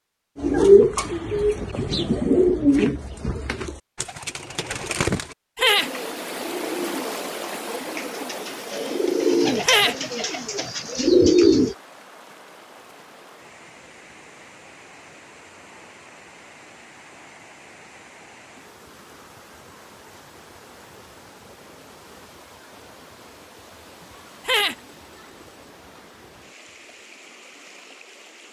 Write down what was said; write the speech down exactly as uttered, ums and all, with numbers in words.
(no speech)